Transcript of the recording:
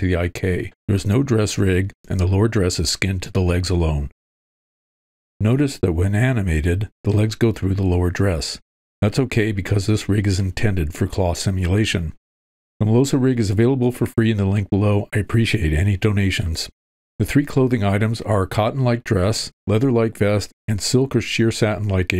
to the IK. There is no dress rig, and the lower dress is skinned to the legs alone. Notice that when animated, the legs go through the lower dress. That's okay because this rig is intended for cloth simulation. The Melosa rig is available for free in the link below. I appreciate any donations. The 3 clothing items are cotton-like dress, leather-like vest, and silk or sheer satin-like